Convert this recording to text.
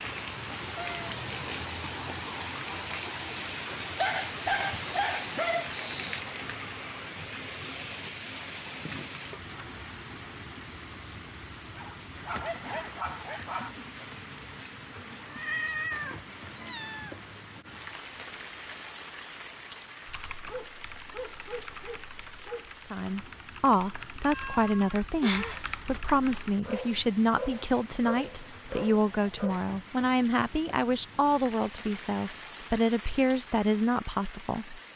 Time. Ah, that's quite another thing. But promise me, if you should not be killed tonight, that you will go tomorrow. When I am happy, I wish all the world to be so, but it appears that is not possible.